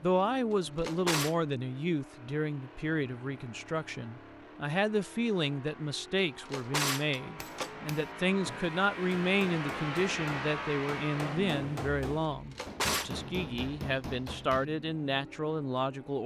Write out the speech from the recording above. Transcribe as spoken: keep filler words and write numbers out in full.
Though I was but little more than a youth during the period of Reconstruction, I had the feeling that mistakes were being made, and that things could not remain in the condition that they were in then very long. Tuskegee have been started in natural and logical